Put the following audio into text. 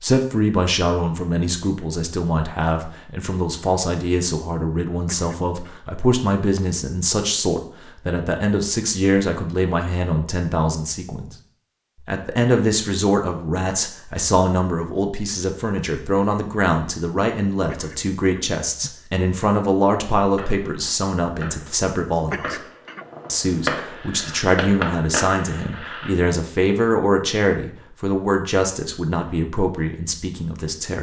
Set free by Sharon from any scruples I still might have, and from those false ideas so hard to rid oneself of, I pushed my business in such sort that at the end of 6 years I could lay my hand on 10,000 sequins. At the end of this resort of rats, I saw a number of old pieces of furniture thrown on the ground to the right and left of 2 great chests, and in front of a large pile of papers sewn up into separate volumes. Sous, which the tribunal had assigned to him, either as a favor or a charity, for the word justice would not be appropriate in speaking of this terror.